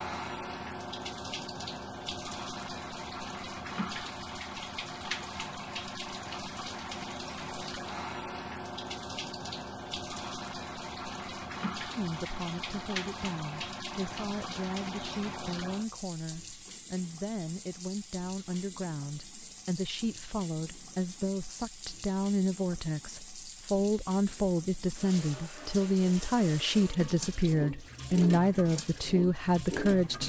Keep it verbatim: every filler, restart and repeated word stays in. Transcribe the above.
Upon it to hold it down. They saw it drag the sheet in one corner, and then it went down underground, and the sheet followed as though sucked down in a vortex. Fold on fold it descended, till the entire sheet had disappeared, and neither of the two had the courage to